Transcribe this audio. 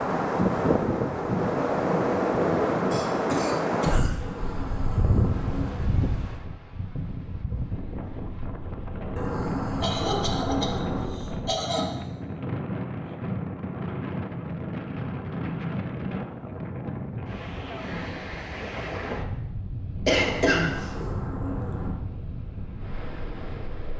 (no speech)